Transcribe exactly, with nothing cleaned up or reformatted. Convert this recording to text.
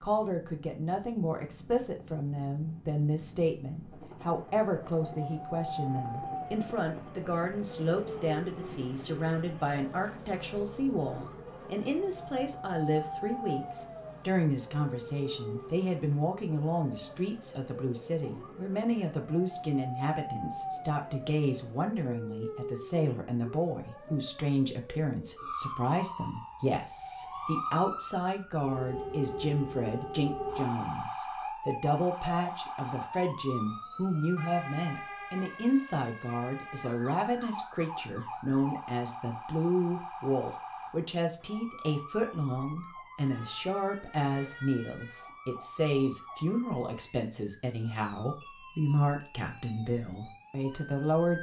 Calder could get nothing more explicit from them than this statement, however closely he questioned them. In front, the garden slopes down to the sea, surrounded by an architectural seawall. And in this place I lived three weeks. During this conversation, they had been walking along the streets of the Blue City, where many of the blue-skinned inhabitants stopped to gaze wonderingly at the sailor and the boy, whose strange appearance surprised them. Yes, the outside guard is Jimfred Jink Jones, the double patch of the Fred Jim whom you have met. And the inside guard is a ravenous creature known as the Blue Wolf, which has teeth a foot long and as sharp as needles. It saves funeral expenses anyhow, remarked Captain Bill. Way to the lower